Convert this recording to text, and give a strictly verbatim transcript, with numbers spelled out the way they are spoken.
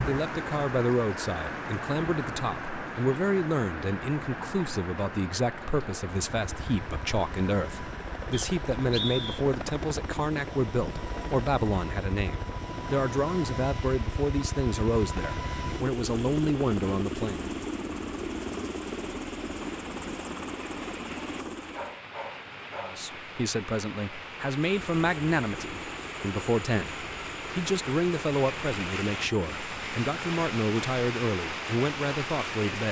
They left the car by the roadside and clambered to the top, and were very learned and inconclusive about the exact purpose of this vast heap of chalk and earth. This heap that men had made before the temples at Karnak were built, or Babylon had a name. There are drawings of Avebury before these things arose there, when it was a lonely wonder on the plain. He said presently, has made for magnanimity. And before ten. He'd just ring the fellow up presently to make sure, and Doctor Martineau retired early and went rather thoughtfully to bed.